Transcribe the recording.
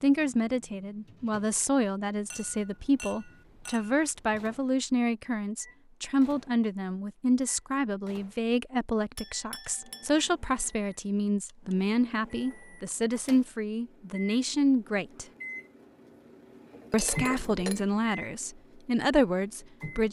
thinkers meditated, while the soil, that is to say the people, traversed by revolutionary currents, trembled under them with indescribably vague epileptic shocks. Social prosperity means the man happy, the citizen free, the nation great. Or scaffoldings and ladders. In other words, bridge